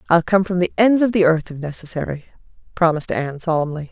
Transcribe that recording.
I'll come from the ends of the earth if necessary," promised Anne solemnly.